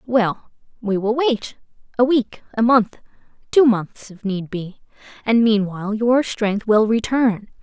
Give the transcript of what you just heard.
Well, we will wait. A week, a month, 2 months if need be. And meanwhile your strength will return,